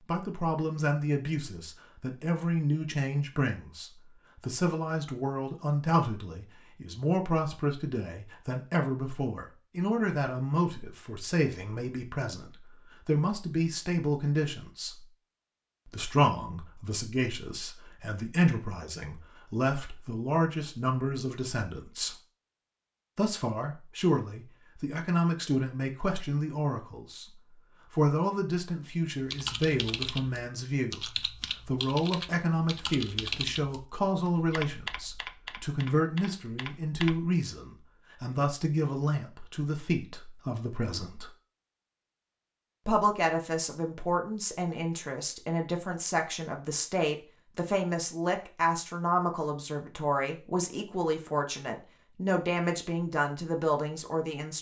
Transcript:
but the problems and the abuses that every new change brings. The civilized world undoubtedly is more prosperous today than ever before. In order that a motive for saving may be present, there must be stable conditions. The strong, the sagacious, and the enterprising left the largest numbers of descendants. Thus far, surely, the economic student may question the oracles. For though the distant future is veiled from man's view, the role of economic theory is to show causal relations, to convert mystery into reason, and thus to give a lamp to the feet of the present. Public edifice of importance and interest in a different section of the state, the famous Lick Astronomical Observatory, was equally fortunate, no damage being done to the buildings or the instruments.